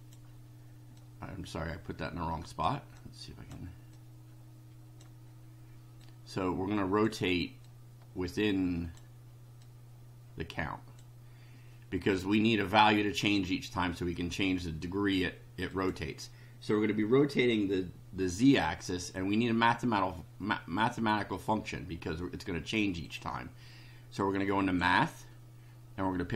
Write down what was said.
I'm sorry, I put that in the wrong spot. Let's see if I can. So we're going to rotate within the count because we need a value to change each time so we can change the degree it rotates. So we're going to be rotating the z-axis, and we need a mathematical function because it's going to change each time. So we're going to go into math, and we're going to pick